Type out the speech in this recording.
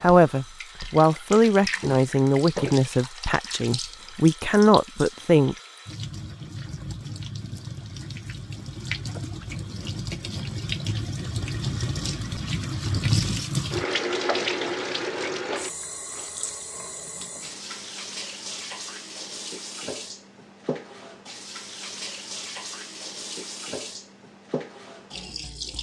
However, while fully recognising the wickedness of patching, we cannot but think